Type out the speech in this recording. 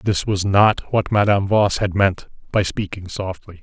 This was not what Madame Voss had meant by speaking softly.